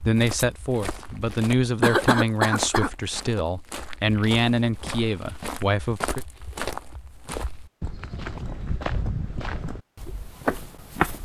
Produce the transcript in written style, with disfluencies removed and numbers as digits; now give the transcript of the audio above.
Then they set forth, but the news of their coming ran swifter still, and Rhiannon and Kieva, wife of